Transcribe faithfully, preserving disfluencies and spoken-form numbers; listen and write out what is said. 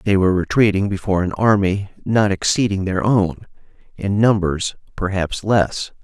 They were retreating before an army not exceeding their own, in numbers perhaps less.